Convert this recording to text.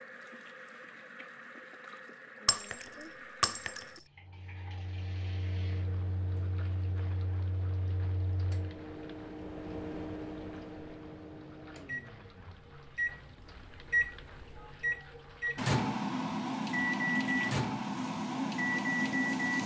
(no speech)